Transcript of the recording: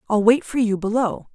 I'll wait for you below.